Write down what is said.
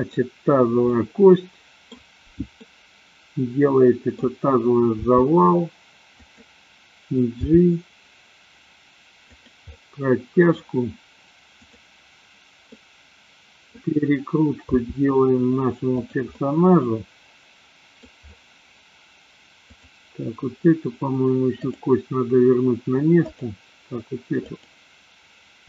Значит, тазовая кость. Делает это тазовый завал. G. Протяжку. Перекрутку делаем нашему персонажу. Так, вот эту, по-моему, еще кость надо вернуть на место. Так, вот эту